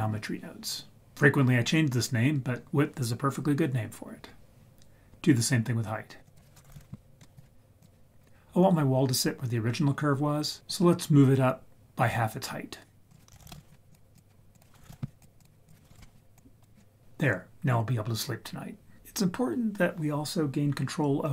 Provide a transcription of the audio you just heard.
geometry nodes. Frequently I change this name, but width is a perfectly good name for it. Do the same thing with height. I want my wall to sit where the original curve was, so let's move it up by half its height. There, now I'll be able to sleep tonight. It's important that we also gain control of